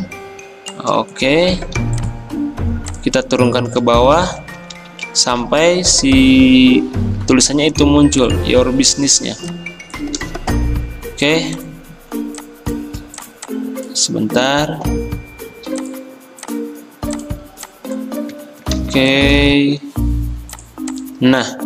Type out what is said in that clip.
Oke, kita turunkan ke bawah sampai si tulisannya itu muncul, your business-nya. Oke, sebentar. Oke, nah